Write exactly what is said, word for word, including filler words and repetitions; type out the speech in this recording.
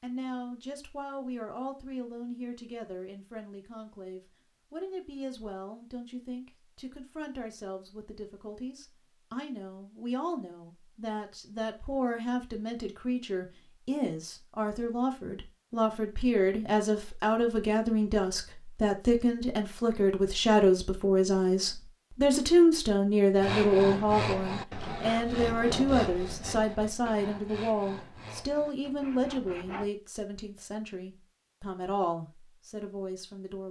And now, just while we are all three alone here together in friendly conclave, wouldn't it be as well, don't you think, to confront ourselves with the difficulties? I know, we all know, that that poor half-demented creature is Arthur Lawford. Lawford peered, as if out of a gathering dusk that thickened and flickered with shadows before his eyes. There's a tombstone near that little old hawthorn, and there are two others, side by side under the wall, still even legibly late seventeenth century. Come at all, said a voice from the doorway.